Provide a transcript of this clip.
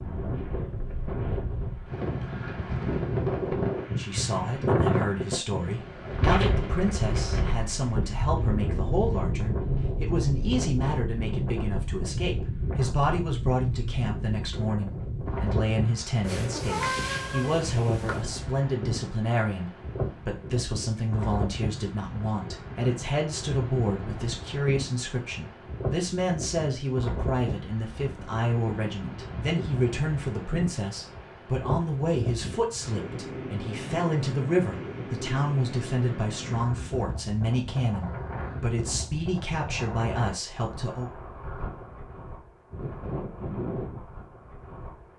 She saw it and had heard his story. Now that the princess had someone to help her make the hole larger, it was an easy matter to make it big enough to escape. His body was brought into camp the next morning and lay in his tent and stayed. He was, however, a splendid disciplinarian, but this was something the volunteers did not want. At its head stood a board with this curious inscription. This man says he was a private in the 5th Iowa Regiment. Then he returned for the princess, but on the way his foot slipped and he fell into the river. The town was defended by strong forts and many cannon, but its speedy capture by us helped to